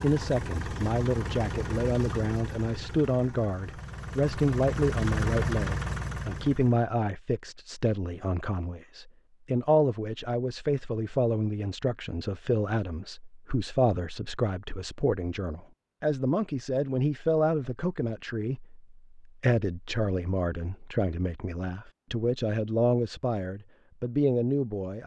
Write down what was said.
In a second, my little jacket lay on the ground, and I stood on guard, resting lightly on my right leg, and keeping my eye fixed steadily on Conway's, in all of which I was faithfully following the instructions of Phil Adams, whose father subscribed to a sporting journal. As the monkey said when he fell out of the coconut tree, added Charlie Marden, trying to make me laugh, to which I had long aspired, but being a new boy,